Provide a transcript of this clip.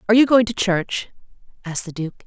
Are you going to church?" asked the Duke.